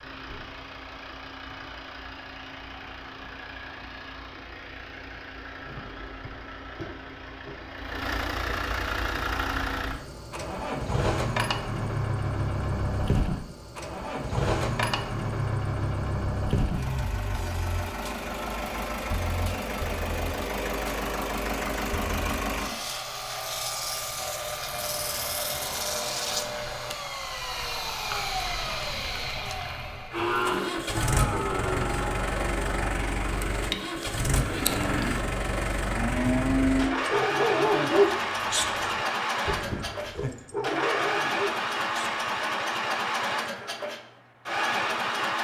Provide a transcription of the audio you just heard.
(no speech)